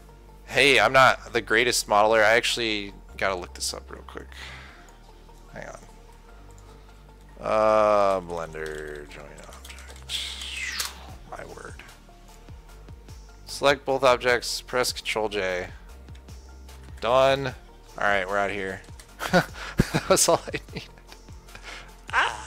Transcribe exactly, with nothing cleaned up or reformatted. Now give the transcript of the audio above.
Hey, I'm not the greatest modeler. I actually gotta look this up real quick. Hang on. Uh, Blender, join object. My word. Select both objects, press Control J. Done. Alright, we're out of here. That was all I needed. Ah!